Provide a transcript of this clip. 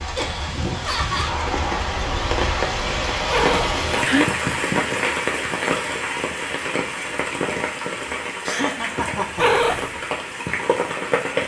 (no speech)